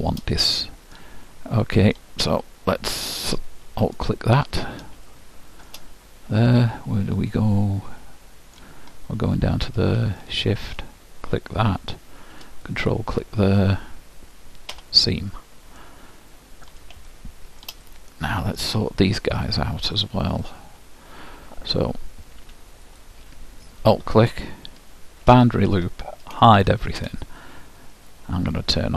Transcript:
want this. Okay, so let's alt click that. Where do we go? We're going down to the shift, click that, control click the seam. Now let's sort these guys out as well. So alt click, boundary loop, hide everything. I'm going to turn